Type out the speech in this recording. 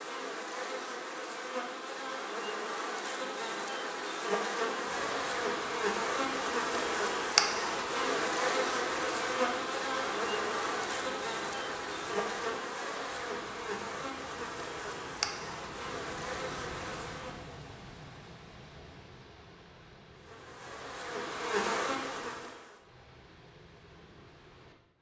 (no speech)